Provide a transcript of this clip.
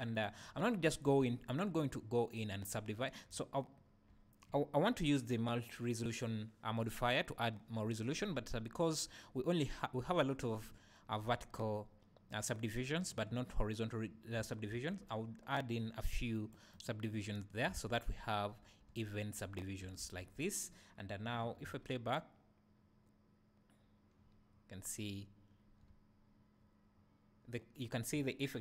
and I'm not going to go in and subdivide. So I want to use the multi-resolution modifier to add more resolution, but because we have a lot of vertical subdivisions but not horizontal subdivisions, I would add in a few subdivisions there so that we have even subdivisions like this. And now if I play back, you can see the effect